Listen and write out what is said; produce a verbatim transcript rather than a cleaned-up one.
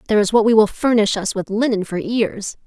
There is what we will furnish us with linen for ears.